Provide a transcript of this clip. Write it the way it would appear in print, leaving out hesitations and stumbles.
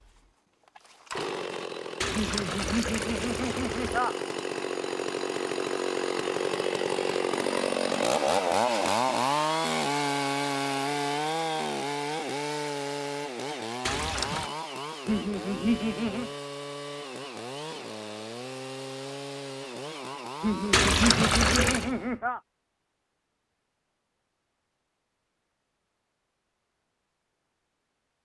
(no speech)